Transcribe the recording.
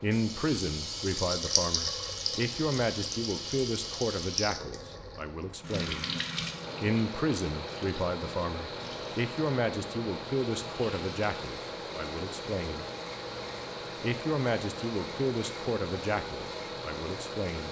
"In prison," replied the farmer. "If your majesty will clear this court of the jackals, I will explain." "In prison," replied the farmer. "If your majesty will clear this court of the jackals, I will explain." "If your majesty will clear this court of the jackals, I will explain."